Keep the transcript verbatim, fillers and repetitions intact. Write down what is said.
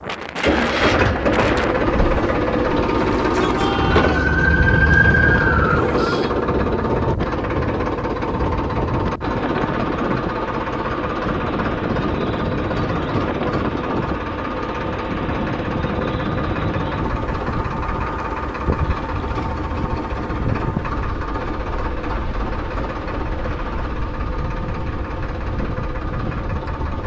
(no speech)